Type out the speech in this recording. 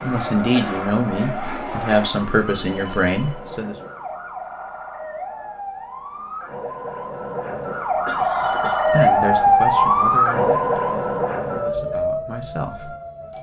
Unless indeed you know me and have some purpose in your brain, said the... Then there's the question whether I know this about myself.